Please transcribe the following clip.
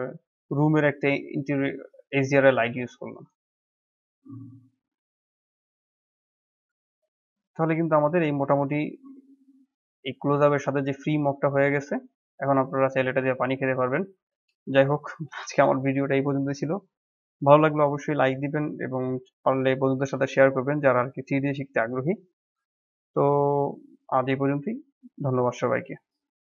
room में रखते हैं इंटीरियर एक्सटीरियर लाइट यूज করলাম তাহলে কিন্তু আমাদের এই মোটামুটি এই ক্লোজ আপের সাথে যে ফ্রি মপটা হয়ে গেছে এখন আপনারা চাইলে এটা দিয়ে পানি খেতে পারবেন যাই হোক আজকে আমার ভিডিওটা এই পর্যন্তই ছিল ভালো লাগলে অবশ্যই লাইক দিবেন এবং পারলে বন্ধুদের সাথে শেয়ার করবেন যারা আর কি 3D শিখতে আগ্রহী তো আজ এই পর্যন্তই ধন্যবাদ সবাইকে